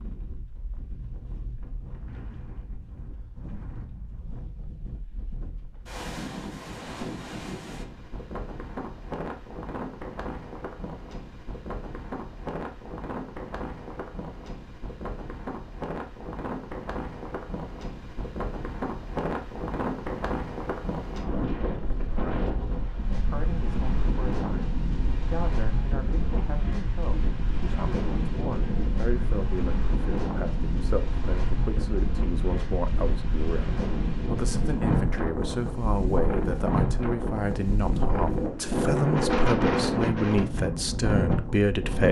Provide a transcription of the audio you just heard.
Harry felt the electric field past himself, and with a quick switch, he was once more out of the realm. But the Southern infantry were so far away that the artillery fire did not harm. To Phelim's purpose lay beneath that stern, bearded face.